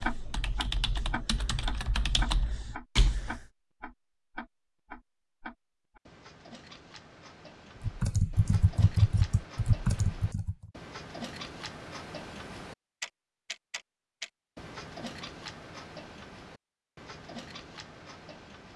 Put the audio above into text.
(no speech)